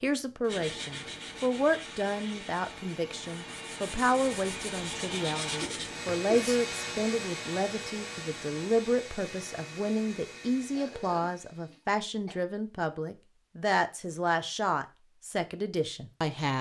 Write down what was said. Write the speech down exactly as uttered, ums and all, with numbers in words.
Here's the peroration. For work done without conviction, for power wasted on trivialities, for labor expended with levity for the deliberate purpose of winning the easy applause of a fashion-driven public. That's his last shot, second edition. I have.